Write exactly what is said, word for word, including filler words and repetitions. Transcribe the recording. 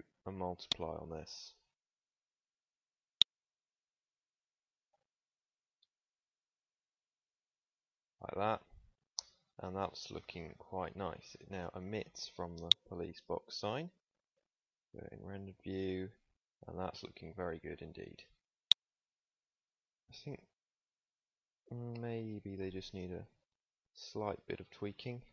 and multiply on this. Like that. And that's looking quite nice. It now emits from the police box sign. Go in rendered view, and that's looking very good indeed. I think maybe they just need a slight bit of tweaking.